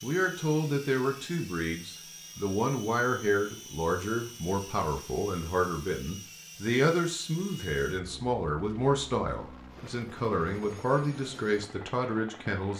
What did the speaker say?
We are told that there were two breeds, the one wire-haired, larger, more powerful, and harder bitten, the other smooth-haired and smaller with more style, and coloring would hardly disgrace the Totteridge kennels